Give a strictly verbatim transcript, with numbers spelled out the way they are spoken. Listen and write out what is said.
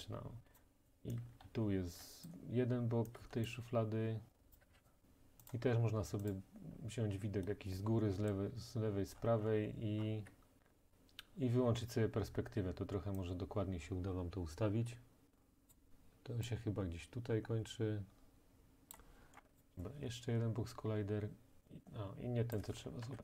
No. I tu jest jeden bok tej szuflady i też można sobie wziąć widok jakiś z góry, z lewej, z lewej, z prawej i, i wyłączyć sobie perspektywę. To trochę może dokładniej się uda Wam to ustawić. To się chyba gdzieś tutaj kończy. Dobra, jeszcze jeden box collider. No, i nie ten, co trzeba zrobić.